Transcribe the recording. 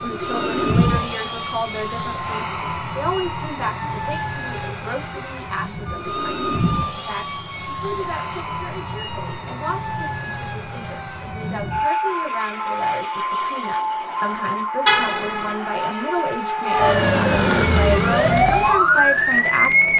Children in later years recalled their different faces. They always came back to the big tree and roasted the ashes of the pine tree. In fact, he told about Chips very cheerfully and watched his teachers with interest as they dug carefully around for letters with the 2 knives. Sometimes this cup was won by a middle-aged man, by a girl, and sometimes by a trained athlete.